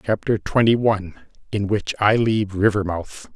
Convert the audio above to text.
Chapter 21, in which I leave Rivermouth.